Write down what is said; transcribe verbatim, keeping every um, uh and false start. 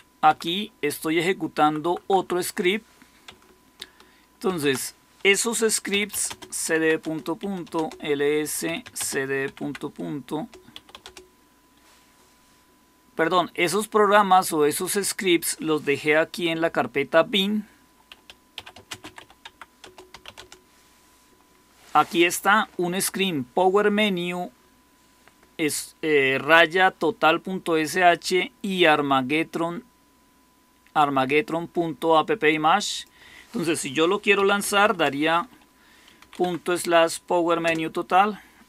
aquí estoy ejecutando otro script. Entonces esos scripts cd punto punto ls cd punto punto, perdón, esos programas o esos scripts los dejé aquí en la carpeta bin. Aquí está un screen power menu, es, eh, raya total.sh y armageddon armageddon.appimage. Entonces si yo lo quiero lanzar daría punto slash power menu total